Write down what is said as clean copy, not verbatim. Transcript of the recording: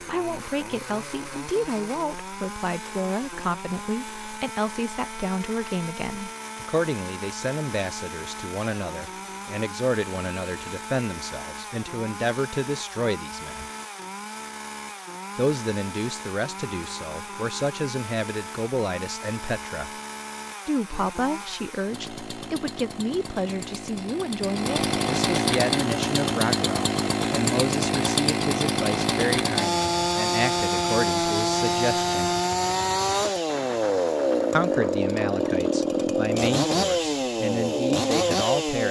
"I won't break it, Elsie, indeed I won't," replied Flora confidently, and Elsie sat down to her game again. Accordingly, they sent ambassadors to one another, and exhorted one another to defend themselves, and to endeavor to destroy these men. Those that induced the rest to do so were such as inhabited Gobolitis and Petra. "Do, Papa," she urged. "It would give me pleasure to see you enjoying it." This was the admonition of Ragwell, and Moses received his advice very kindly, and acted according to his suggestion. Conquered the Amalekites by main force, and indeed they had all perished.